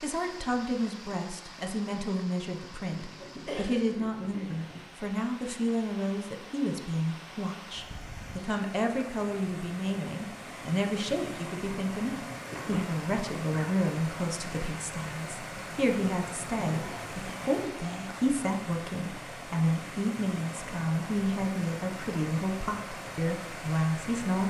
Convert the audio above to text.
His heart tugged in his breast as he mentally measured the print, but he did not linger, for now the feeling arose that he was being watched. Become every color you would be naming, and every shape you could be thinking of. He had a wretched little room close to the pigsties. Here he had to stay, but the whole day he sat working, and when evening was come, he had made a pretty little pot. Here, alas, he snarled